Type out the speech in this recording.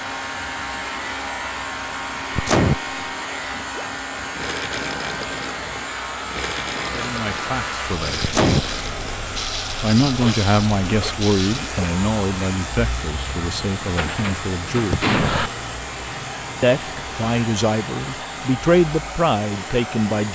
Getting my facts correct. I'm not going to have my guests worried and annoyed by detectives for the sake of a handful of jewels. Deck, white as ivory, betrayed the pride taken by